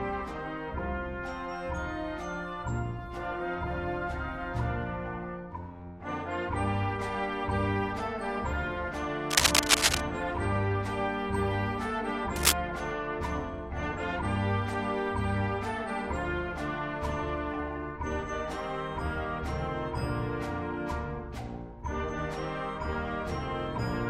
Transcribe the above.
(no speech)